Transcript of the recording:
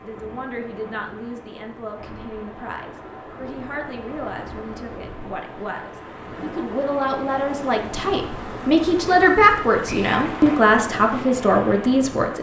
It is a wonder he did not lose the envelope containing the prize, for he hardly realized when he took it what it was. He could whittle out letters like type, make each letter backwards, you know. The glass top of his door were these words